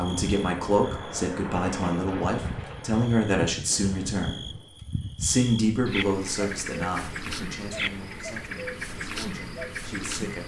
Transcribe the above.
I went to get my cloak, said goodbye to my little wife, telling her that I should soon return. Sin deeper below the surface than I, she was sick of